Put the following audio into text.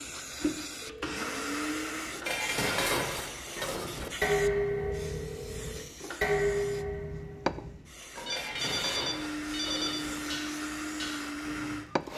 (no speech)